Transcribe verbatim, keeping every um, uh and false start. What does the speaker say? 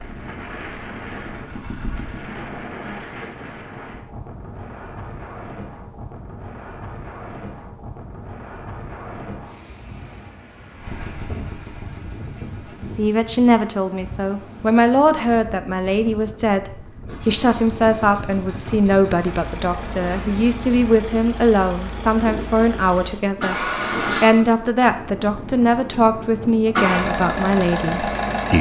See that she never told me so. When my lord heard that my lady was dead, he shut himself up and would see nobody but the doctor, who used to be with him alone, sometimes for an hour together. And after that, the doctor never talked with me again about my lady.